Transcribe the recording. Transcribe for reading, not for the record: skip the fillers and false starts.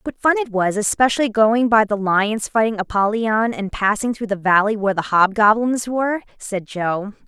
But fun it was, especially going by the lions fighting Apollyon and passing through the valley where the hobgoblins were, said Joe.